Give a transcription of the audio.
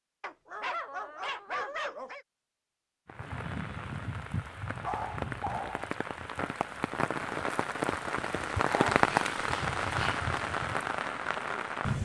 (no speech)